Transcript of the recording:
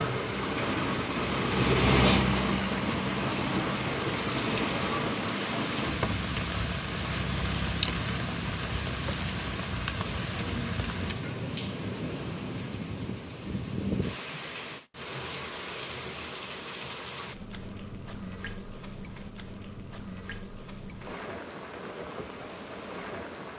(no speech)